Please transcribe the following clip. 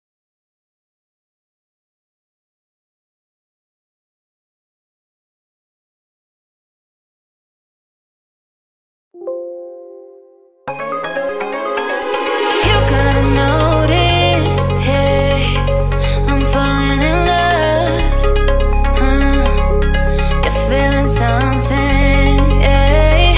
(no speech)